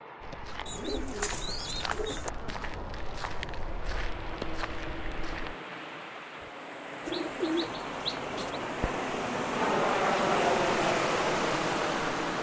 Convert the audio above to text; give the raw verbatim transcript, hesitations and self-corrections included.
(no speech)